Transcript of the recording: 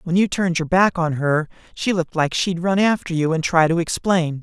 When you turned your back on her, she looked like she'd run after you and try to explain.